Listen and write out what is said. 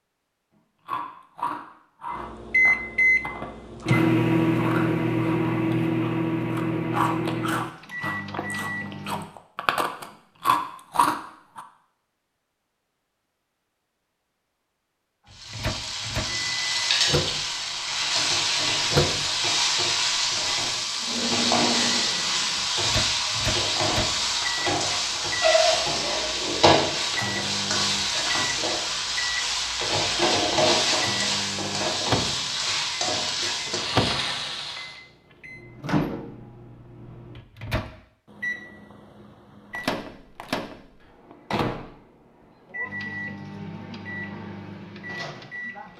(no speech)